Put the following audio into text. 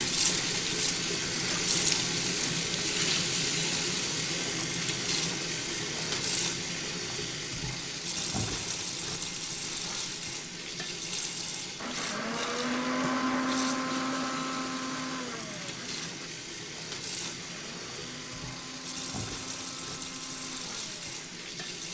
(no speech)